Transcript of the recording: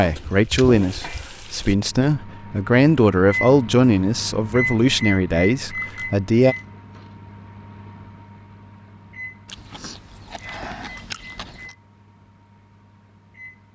Rachel Innes, spinster, a granddaughter of old John Innes of Revolutionary days, a dear